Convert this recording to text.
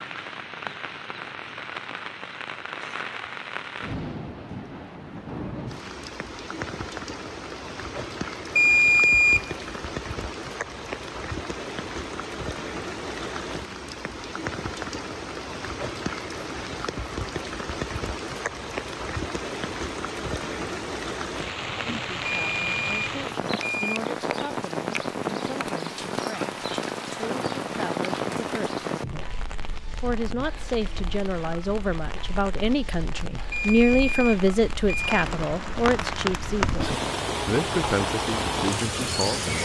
For it is not safe to generalize overmuch about any country, merely from a visit to its capital or its chief seaport. This consensus is Regency Falls.